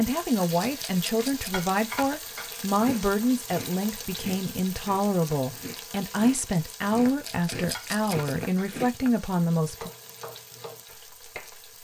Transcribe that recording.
and having a wife and children to provide for, my burdens at length became intolerable, and I spent hour after hour in reflecting upon the most